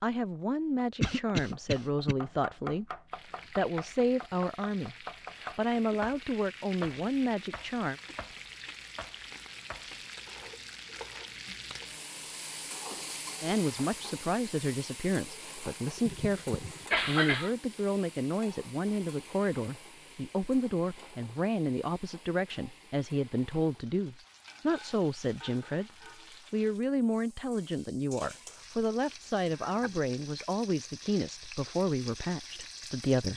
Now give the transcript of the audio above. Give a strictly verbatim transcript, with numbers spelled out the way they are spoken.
I have one magic charm, said Rosalie thoughtfully, that will save our army. But I am allowed to work only one magic charm. Anne was much surprised at her disappearance, but listened carefully, and when he heard the girl make a noise at one end of the corridor, he opened the door and ran in the opposite direction, as he had been told to do. Not so, said Jimfred. We are really more intelligent than you are, for the left side of our brain was always the keenest before we were patched, said the other.